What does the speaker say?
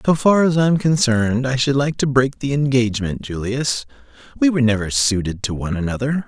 So far as I'm concerned, I should like to break the engagement, Julius. We were never suited to one another.